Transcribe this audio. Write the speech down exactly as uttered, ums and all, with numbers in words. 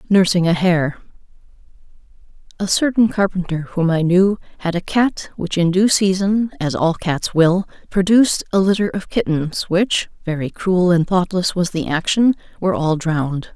Nursing a hare. A certain carpenter whom I knew had a cat which in due season, as all cats will, produced a litter of kittens, which, very cruel and thoughtless was the action, were all drowned.